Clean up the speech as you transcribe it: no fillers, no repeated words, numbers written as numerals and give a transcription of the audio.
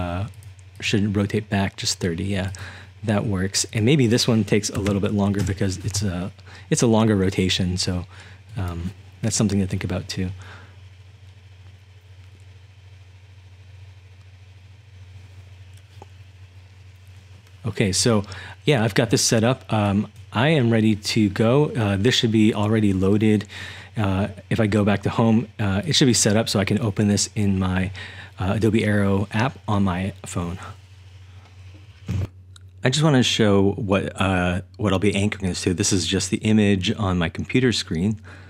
should rotate back just 30. Yeah, that works. And maybe this one takes a little bit longer because it's a longer rotation. So that's something to think about too. Okay, so yeah, I've got this set up. I am ready to go. This should be already loaded. If I go back to home, it should be set up so I can open this in my Adobe Aero app on my phone. I just want to show what I'll be anchoring this to. This is just the image on my computer screen.